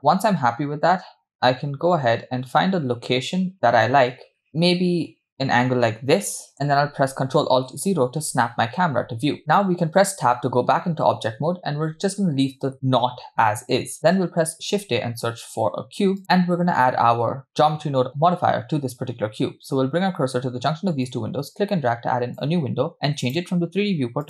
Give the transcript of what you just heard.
Once I'm happy with that, I can go ahead and find a location that I like, maybe an angle like this, and then I'll press Ctrl-Alt-0 to snap my camera to view. Now we can press Tab to go back into object mode, and we're just going to leave the knot as is. Then we'll press Shift-A and search for a cube, and we're going to add our geometry node modifier to this particular cube. So we'll bring our cursor to the junction of these two windows, click and drag to add in a new window, and change it from the 3D viewport